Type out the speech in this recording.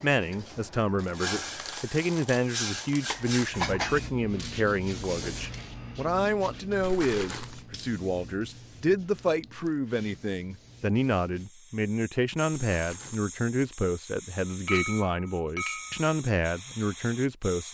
Manning, as Tom remembered it, had taken advantage of the huge Venusian by tricking him into carrying his luggage. "What I want to know is," pursued Walters, "did the fight prove anything?" Then he nodded, made a notation on the pad, and returned to his post at the head of the gaping line of boys.